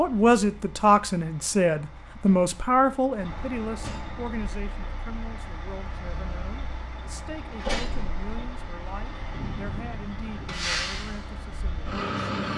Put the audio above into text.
What was it the Toxin had said? The most powerful and pitiless organization of criminals the world has ever known? At stake a fortune of millions for life? There had indeed been no overemphasis in the